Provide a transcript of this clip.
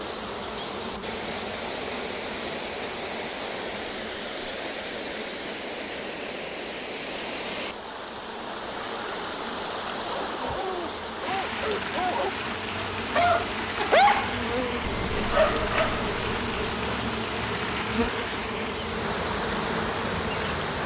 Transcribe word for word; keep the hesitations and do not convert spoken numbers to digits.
(no speech)